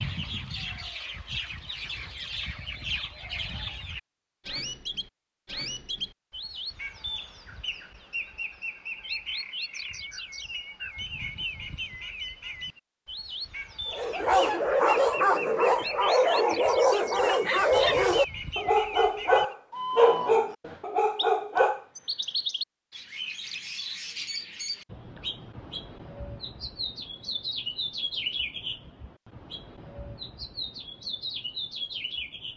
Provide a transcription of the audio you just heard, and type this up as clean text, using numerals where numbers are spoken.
(no speech)